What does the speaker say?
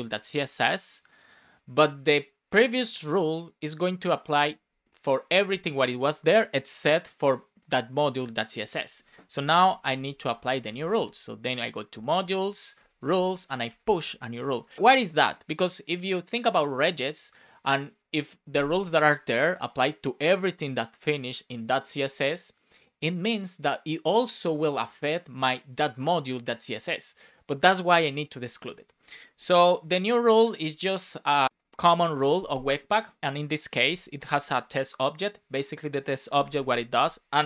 .css, but the previous rule is going to apply for everything what it was there except for that module.css. So now I need to apply the new rules. So then I go to modules, rules, and I push a new rule. What is that? Because if you think about regex, and if the rules that are there apply to everything that finished in .css, it means that it also will affect my .module.css. But that's why I need to exclude it. So the new rule is just a common rule of Webpack, and in this case it has a test object. Basically the test object, what it does, and